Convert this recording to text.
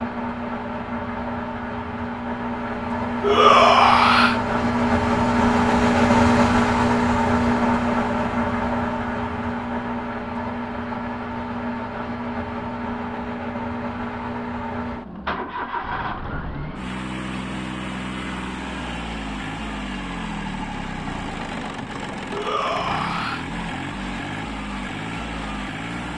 (no speech)